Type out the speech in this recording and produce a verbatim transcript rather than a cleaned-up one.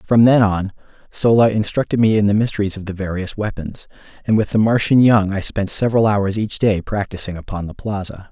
From then on, Sola instructed me in the mysteries of the various weapons, and with the Martian young I spent several hours each day practicing upon the plaza.